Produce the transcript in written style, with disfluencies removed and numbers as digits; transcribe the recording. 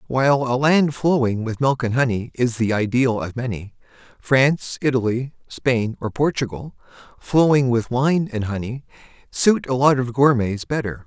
While a land flowing with milk and honey is the ideal of many, France, Italy, Spain, or Portugal, flowing with wine and honey, suit a lot of gourmets better.